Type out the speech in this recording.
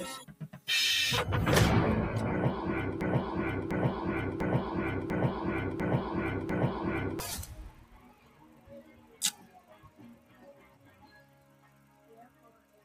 (no speech)